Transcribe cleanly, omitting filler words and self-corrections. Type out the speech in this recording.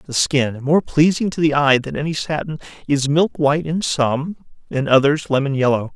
the skin, and more pleasing to the eye than any satin, is milk white in some, in others lemon yellow.